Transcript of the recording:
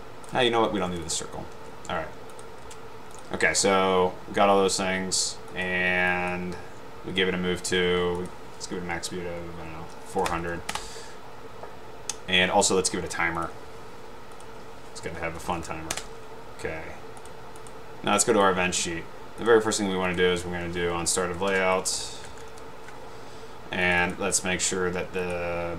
You know what? We don't need this circle. All right. Okay, so we got all those things, and we give it a move to, let's give it a max speed of, I don't know, 400. And also let's give it a timer. It's going to have a fun timer. Okay. Now let's go to our event sheet. The very first thing we want to do is we're going to do on start of layout. And let's make sure that the